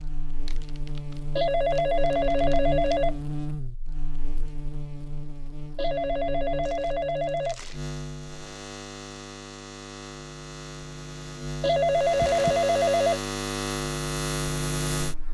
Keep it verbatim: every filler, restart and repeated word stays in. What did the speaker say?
(no speech)